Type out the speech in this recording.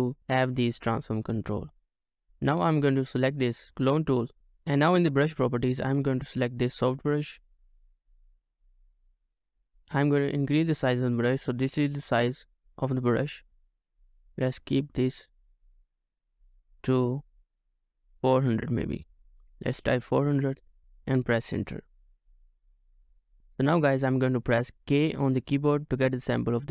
have this transform control. Now I'm going to select this clone tool, and now in the brush properties I'm going to select this soft brush. I'm going to increase the size of the brush, so this is the size of the brush. Let's keep this to 400 maybe. Let's type 400 and press enter. So now guys, I'm going to press K on the keyboard to get a sample of this.